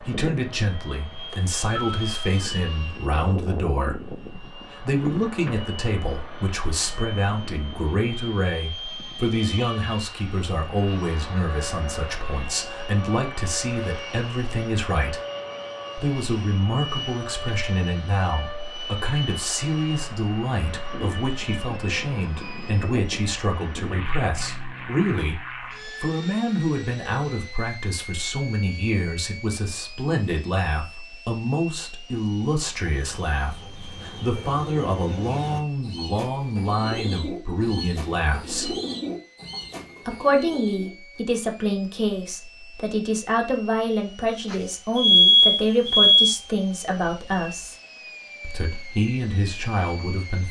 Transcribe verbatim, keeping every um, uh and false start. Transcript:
He turned it gently and sidled his face in round the door. They were looking at the table, which was spread out in great array, for these young housekeepers are always nervous on such points and like to see that everything is right. There was a remarkable expression in it now, a kind of serious delight of which he felt ashamed and which he struggled to repress. Really, for a man who had been out of practice for so many years, it was a splendid laugh, a most illustrious laugh, the father of a long, long line of brilliant laughs. Accordingly, it is a plain case that it is out of violent prejudice only that they report these things about us. That he and his child would have been